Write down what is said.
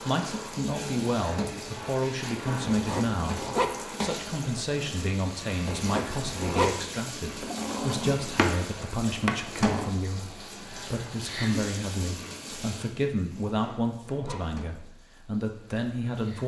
Might it not be well that the quarrel should be consummated now, such compensation being obtained as might possibly be extracted? It was just, Harry, that the punishment should come from you, but it has come very heavily. And forgiven without one thought of anger, and that then he had unfortunately